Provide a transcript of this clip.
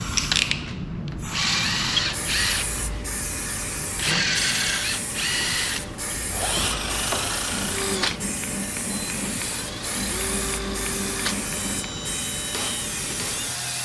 (no speech)